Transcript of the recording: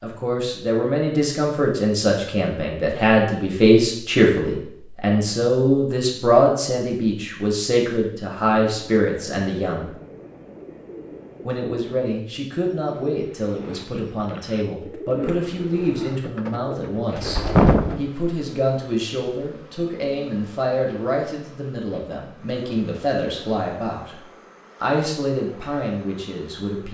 Of course, there were many discomforts in such camping that had to be faced cheerfully, and so this broad sandy beach was sacred to high spirits and the young. When it was ready, she could not wait till it was put upon a table, but put a few leaves into her mouth at once. He put his gun to his shoulder, took aim, and fired right into the middle of them, making the feathers fly about. Isolated pine witches would appear